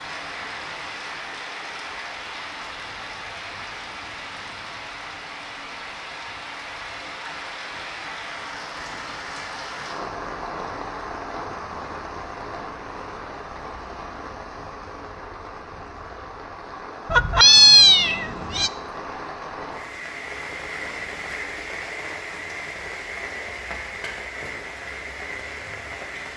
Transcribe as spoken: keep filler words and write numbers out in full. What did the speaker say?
(no speech)